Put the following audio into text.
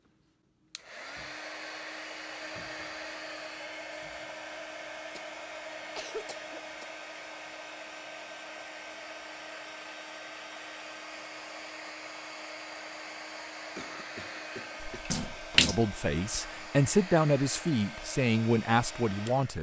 Face and sit down at his feet, saying when asked what he wanted,